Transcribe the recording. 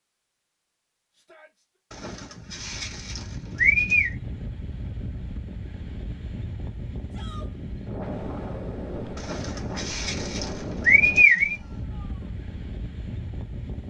(no speech)